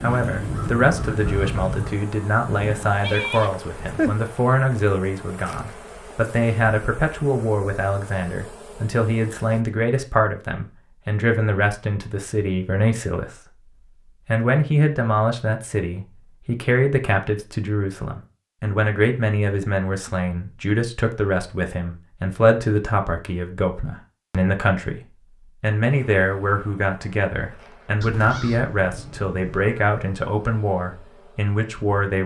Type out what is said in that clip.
However, the rest of the Jewish multitude did not lay aside their quarrels with him when the foreign auxiliaries were gone, but they had a perpetual war with Alexander, until he had slain the greatest part of them, and driven the rest into the city Vernacilis. And when he had demolished that city, he carried the captives to Jerusalem. And when a great many of his men were slain, Judas took the rest with him, and fled to the toparchy of Gopna, in the country. And many there were who got together, and would not be at rest till they brake out into open war, in which war they